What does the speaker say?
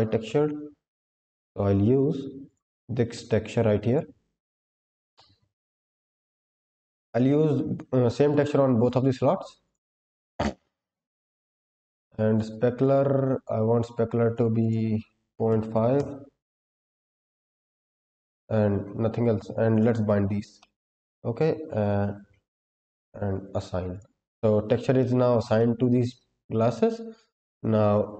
texture, so I'll use this texture right here. I'll use same texture on both of the slots. And specular, I want specular to be 0.5 and nothing else, and let's bind these. Okay, and assign. So texture is now assigned to these glasses. Now